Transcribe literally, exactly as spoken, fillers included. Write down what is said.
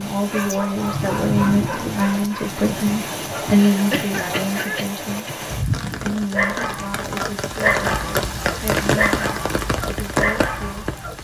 all the warriors that were in the islands of Britain and in the three islands of Britain. And he made it while it was still, and he made it, it was very cool.